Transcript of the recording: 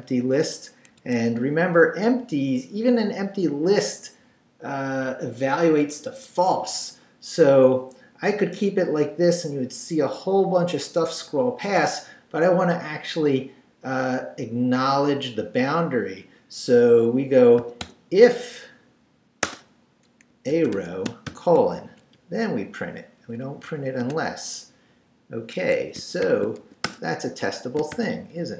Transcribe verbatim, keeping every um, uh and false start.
empty list. And remember, empties, even an empty list uh, evaluates to false. So I could keep it like this and you would see a whole bunch of stuff scroll past, but I want to actually uh, acknowledge the boundary. So we go if a row colon, then we print it. We don't print it unless. Okay, so that's a testable thing, isn't it?